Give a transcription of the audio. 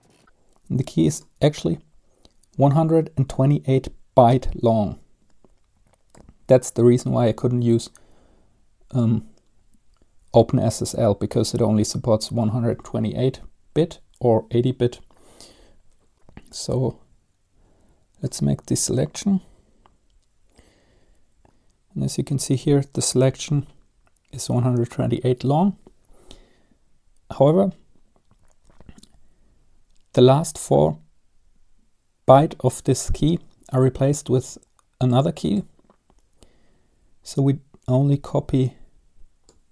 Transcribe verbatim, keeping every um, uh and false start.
The key is actually one hundred twenty-eight byte long. That's the reason why I couldn't use um, OpenSSL, because it only supports one hundred twenty-eight bit or eighty bit. So let's make this selection. And as you can see here, the selection is one hundred twenty-eight long. However, the last four byte of this key are replaced with another key. So we only copy